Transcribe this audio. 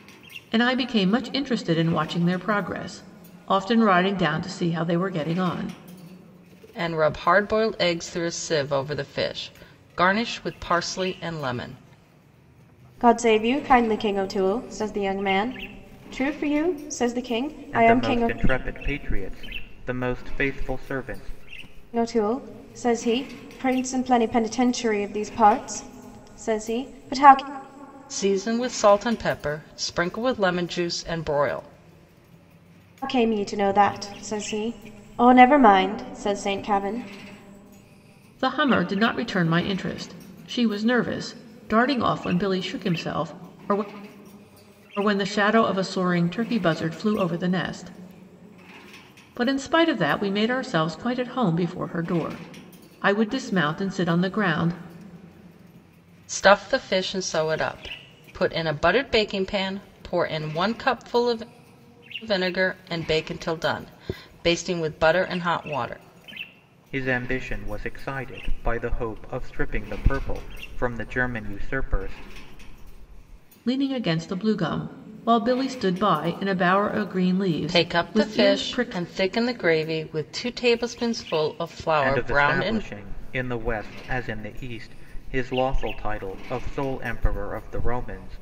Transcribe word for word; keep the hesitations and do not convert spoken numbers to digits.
and I became much interested in watching their progress, often riding down to see how they were getting on. And rub hard-boiled eggs through a sieve over the fish. Garnish with parsley and lemon. God save you, kindly King O'Toole, says the young man. True for you, says the king. And I am King O'Toole. The most intrepid patriots, the most faithful servants. O'Toole, says he, Prince and Plenipotentiary of these parts, says he, but how can... Season with salt and pepper, sprinkle with lemon juice, and broil. How came ye to know that, says he. Oh, never mind, says Saint Kavin. The hummer did not return my interest. She was nervous, darting off when Billy shook himself, or when, or when the shadow of a soaring turkey buzzard flew over the nest. But in spite of that, we made ourselves quite at home before her door. I would dismount and sit on the ground, stuff the fish and sew it up. Put in a buttered baking pan, pour in one cupful of vinegar, and bake until done, basting with butter and hot water. His ambition was excited by the hope of stripping the purple from the German usurpers. Leaning against the blue gum, while Billy stood by in a bower of green leaves. Take up the fish and thicken the gravy with two tablespoonsful of flour, and browned in in the West as in the East his lawful title of sole Emperor of the Romans.